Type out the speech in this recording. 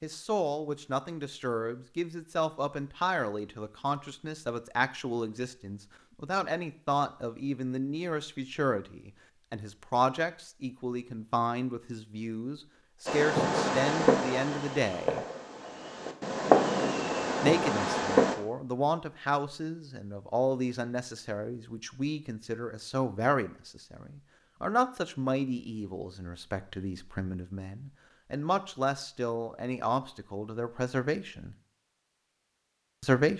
His soul, which nothing disturbs, gives itself up entirely to the consciousness of its actual existence without any thought of even the nearest futurity, and his projects, equally confined with his views, scarce extend to the end of the day. Nakedness, therefore, the want of houses, and of all these unnecessaries which we consider as so very necessary, are not such mighty evils in respect to these primitive men, and much less still any obstacle to their preservation.